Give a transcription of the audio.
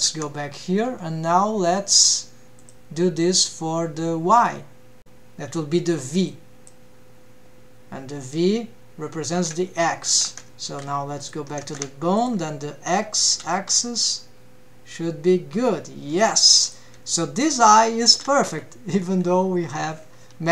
Let's go back here, and now let's do this for the Y. That will be the V, and the V represents the X. So now let's go back to the bone, then the X-axis should be good. Yes! So this eye is perfect, even though we have